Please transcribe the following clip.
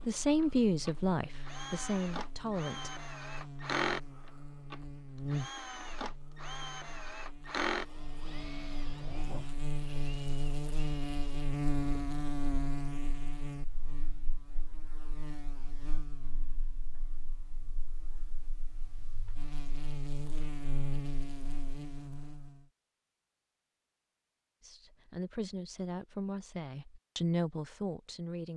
The same views of life, the same tolerant. And the prisoners set out for Marseille. A noble thought in reading